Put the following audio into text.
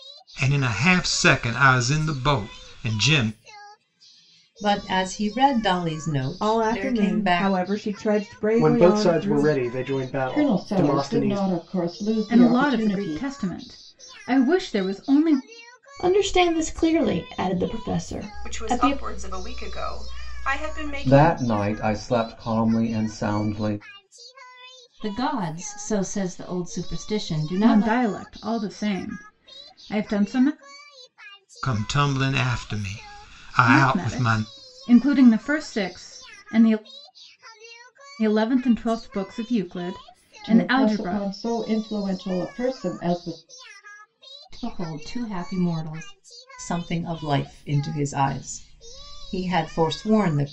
And in a half-second I was in the boat, and Jim... But as he read Dolly's note, all afternoon, however, she trudged bravely on. When both sides were ready, they joined battle. Colonel Sellers did not, of course, lose the opportunity. And a lot of the Greek Testament. I wish there was only... Understand this clearly, added the professor. Which was upwards of a week ago. I had been making... That night I slept calmly and soundly. The gods, so says the old superstition, do not... dialect, all the same. I have done some... Come tumbling after me. Out with my... Including the first 6, and the 11th and 12th books of Euclid, and algebra. On so influential a person as the... To behold 2 happy mortals. Something of life into his eyes. He had forsworn the